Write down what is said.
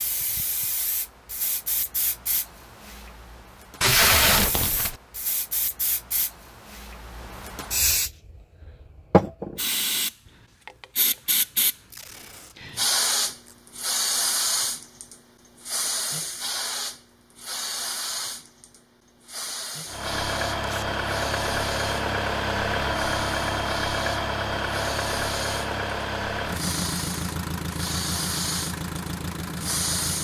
(no speech)